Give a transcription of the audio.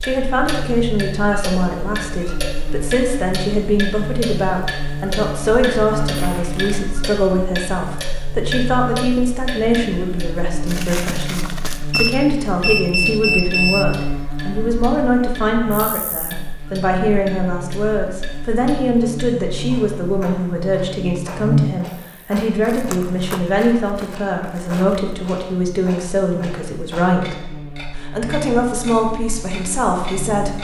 She had found it occasionally tiresome while it lasted, but since then she had been buffeted about and felt so exhausted by this recent struggle with herself that she thought that even stagnation would be a rest and refreshment. She came to tell Higgins he would give him work, and he was more annoyed to find Margaret there than by hearing her last words, for then he understood that she was the woman who had urged Higgins to come to him, and he dreaded the admission of any thought of her as a motive to what he was doing solely because it was right. And cutting off a small piece for himself, he said,